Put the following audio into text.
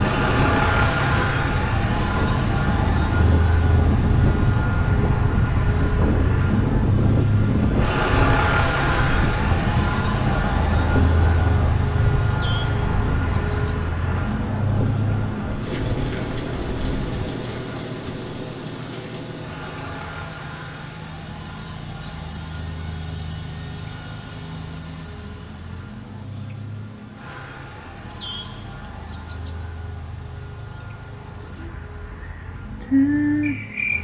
(no speech)